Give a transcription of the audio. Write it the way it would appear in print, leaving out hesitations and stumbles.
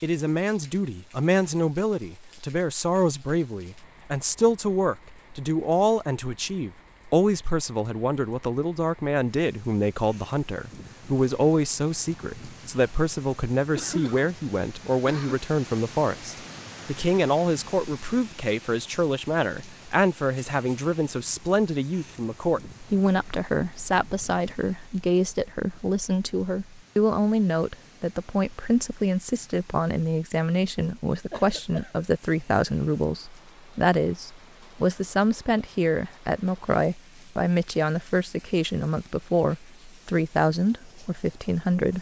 It is a man's duty, a man's nobility, to bear sorrows bravely, and still to work, to do all and to achieve. Always Perceval had wondered what the little dark man did whom they called the Hunter, who was always so secret, so that Perceval could never see where he went or when he returned from the forest. The king and all his court reproved Kay for his churlish manner, and for his having driven so splendid a youth from the court. He went up to her, sat beside her, gazed at her, listened to her. We will only note that the point principally insisted upon in the examination was the question of the 3,000 rubles. That is, was the sum spent here at Mokroe by Mitya on the first occasion a month before 3,000 or 1,500?